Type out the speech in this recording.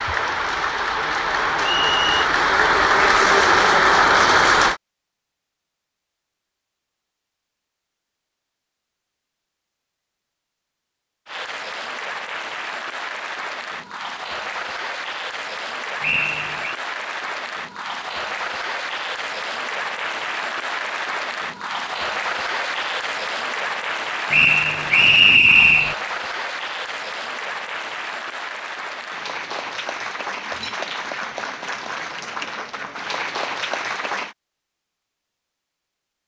(no speech)